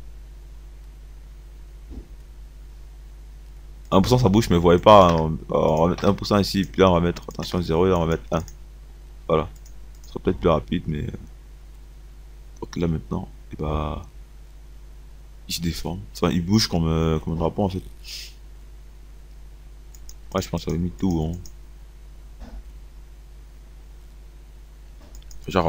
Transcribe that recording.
1% ça bouge, mais vous voyez pas, hein. On va mettre 1% ici, puis là on va mettre, attention 0 et là on va mettre 1. Voilà, ce sera peut-être plus rapide, mais ok, là maintenant il se déforme, enfin il bouge comme un drapeau en fait. Ouais, je pense que ça avait mis tout, hein. Genre